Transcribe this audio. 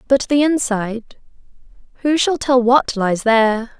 But the inside, who shall tell what lies there?